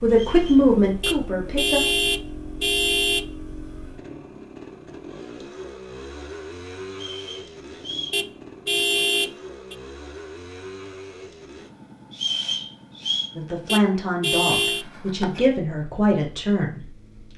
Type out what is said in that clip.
With a quick movement, Cooper picked up... with the Flanton dog, which had given her quite a turn.